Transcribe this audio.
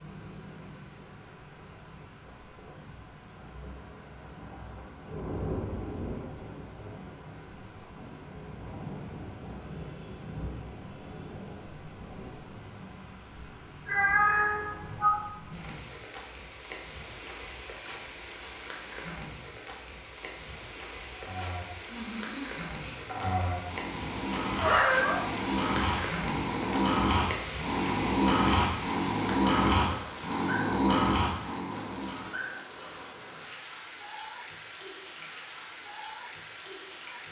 (no speech)